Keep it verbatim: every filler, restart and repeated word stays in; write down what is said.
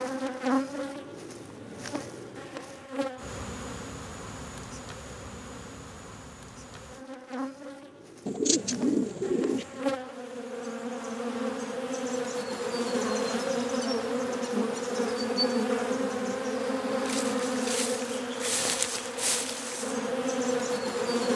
(no speech)